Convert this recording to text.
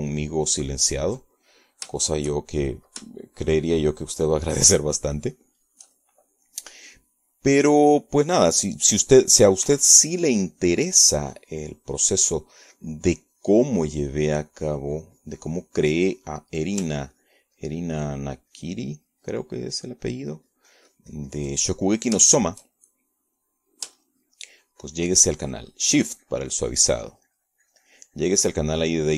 conmigo silenciado, cosa yo que creería yo que usted va a agradecer bastante. Pero pues nada, si a usted sí le interesa el proceso de cómo llevé a cabo, de cómo creé a Erina Nakiri, creo que es el apellido, de Shokugeki no Soma, pues lléguese al canal. Shift para el suavizado. Lléguese al canal ahí de